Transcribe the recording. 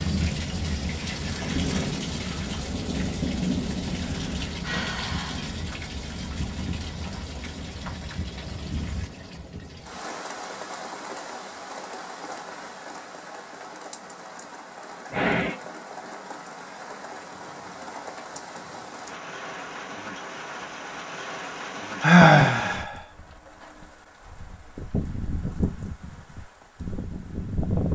(no speech)